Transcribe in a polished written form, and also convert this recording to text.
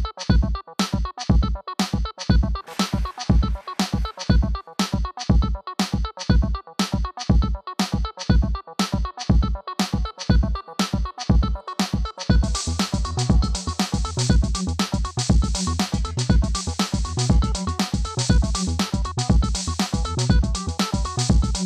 (no speech)